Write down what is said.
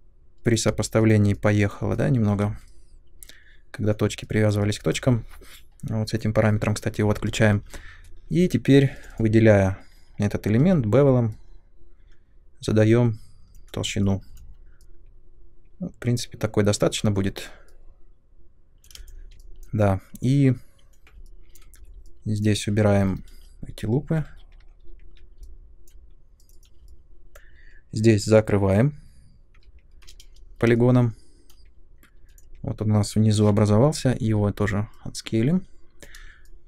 при сопоставлении поехало, да, немного, когда точки привязывались к точкам. Вот с этим параметром, кстати, его отключаем. И теперь, выделяя этот элемент, бевелом задаем толщину. В принципе, такой достаточно будет. Да, и здесь убираем эти лупы. Здесь закрываем полигоном. Вот он у нас внизу образовался, его тоже отскейлим.